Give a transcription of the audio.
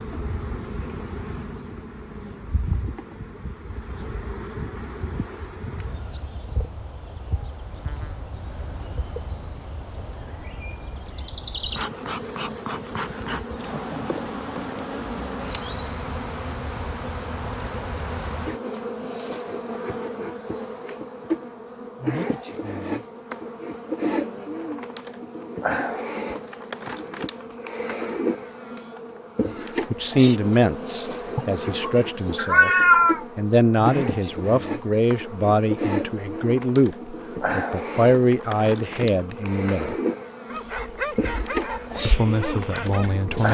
Which seemed immense as he stretched himself, and then nodded his rough grayish body into a great loop with the fiery-eyed head in the middle. The fullness of that lonely and tormented